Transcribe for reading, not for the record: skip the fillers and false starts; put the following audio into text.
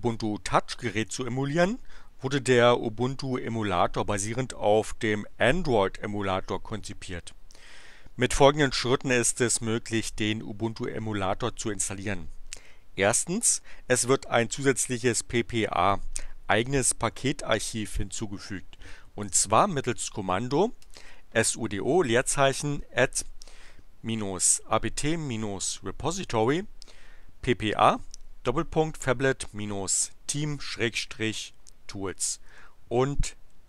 Ubuntu Touch-Gerät zu emulieren, wurde der Ubuntu-Emulator basierend auf dem Android-Emulator konzipiert. Mit folgenden Schritten ist es möglich, den Ubuntu-Emulator zu installieren. Erstens, es wird ein zusätzliches PPA, eigenes Paketarchiv, hinzugefügt, und zwar mittels Kommando sudo _apt -repository ppa /phablet-team-tools und